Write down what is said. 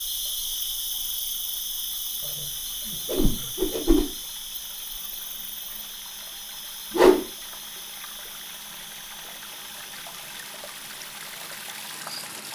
(no speech)